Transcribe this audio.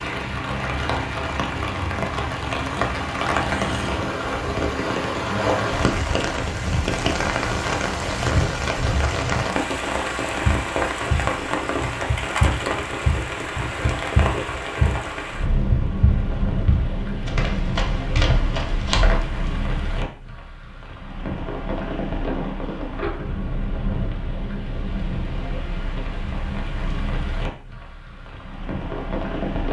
(no speech)